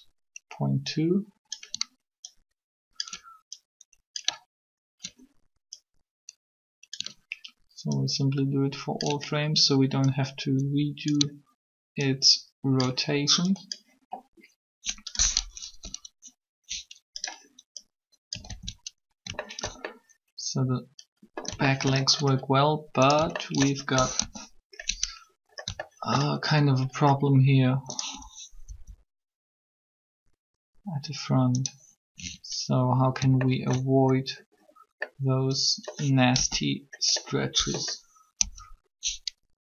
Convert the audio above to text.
0.2. So we'll simply do it for all frames so we don't have to redo its rotation. So the back legs work well, but we've got kind of a problem here at the front. So how can we avoid those nasty stretches?